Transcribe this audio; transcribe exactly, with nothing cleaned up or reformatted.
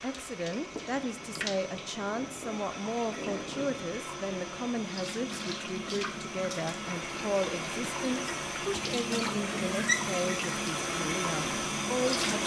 Accident, that is to say a chance somewhat more fortuitous than the common hazards which we group together and call existence, pushed Edmund into the next stage of his career. All had